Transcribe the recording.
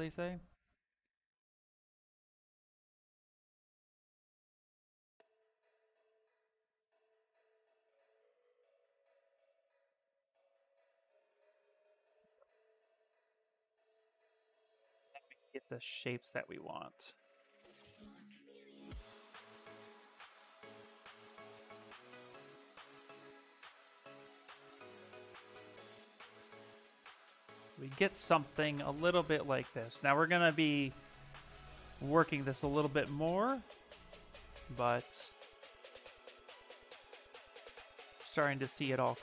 they say. Get the shapes that we want. We get something a little bit like this. Now we're going to be working this a little bit more, but starting to see it all